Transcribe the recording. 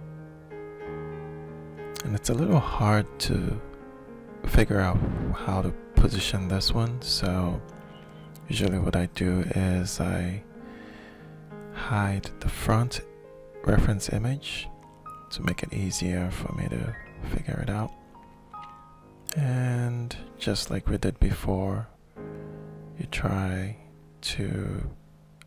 And it's a little hard to figure out how to position this one, so usually what I do is I hide the front reference image to make it easier for me to figure it out. And just like we did before, you try to